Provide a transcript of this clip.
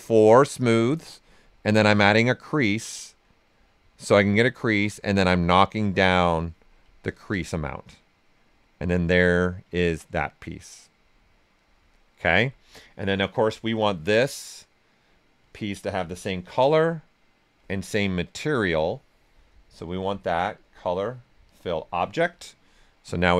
4 smooths, and then I'm adding a crease so I can get a crease, and then I'm knocking down the crease amount. And then there is that piece. Okay? And then, of course, we want this piece to have the same color and same material. So we want that color, fill object. So now